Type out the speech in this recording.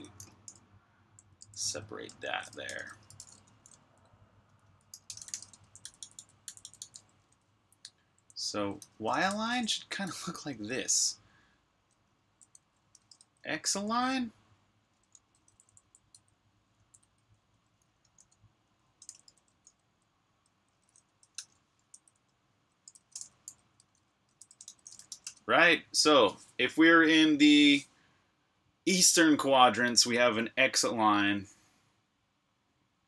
separate that there. So y-align should kind of look like this. X-align? Right? So if we're in the eastern quadrants, we have an X-align.